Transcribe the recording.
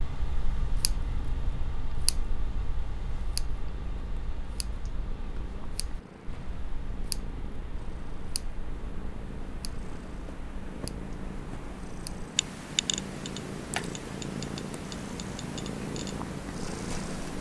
(no speech)